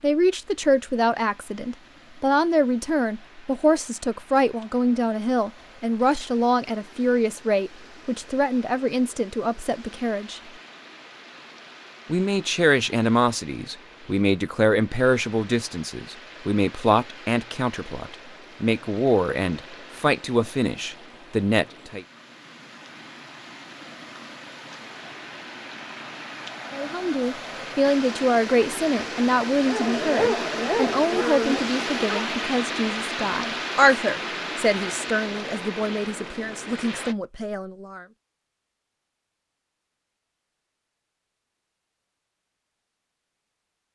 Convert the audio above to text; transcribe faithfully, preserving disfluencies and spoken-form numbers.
They reached the church without accident, but on their return, the horses took fright while going down a hill and rushed along at a furious rate, which threatened every instant to upset the carriage. We may cherish animosities, we may declare imperishable distances, we may plot and counterplot, make war and fight to a finish, the net tight. Alhamdulillah, feeling that you are a great sinner and not worthy to be heard, and only hoping to be forgiven because Jesus died. Arthur, said he sternly as the boy made his appearance, looking somewhat pale and alarmed.